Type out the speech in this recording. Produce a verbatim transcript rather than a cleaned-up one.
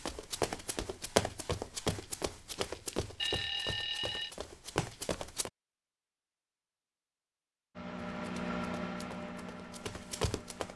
(no speech)